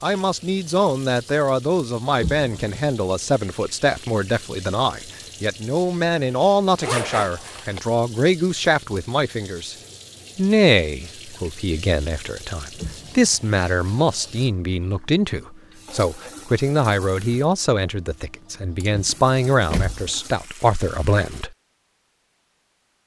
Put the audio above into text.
I must needs own that there are those of my band can handle a 7-foot staff more deftly than I, yet no man in all Nottinghamshire can draw a grey goose shaft with my fingers. Nay, quoth he again after a time, this matter must e'en be looked into. So, quitting the high road, he also entered the thickets, and began spying around after stout Arthur a Bland.